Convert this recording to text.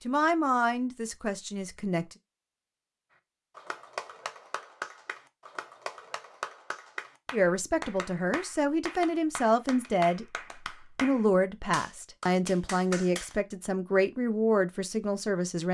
To my mind, this question is connected You're respectable to her, so he defended himself instead in a lurid past, implying that he expected some great reward for signal services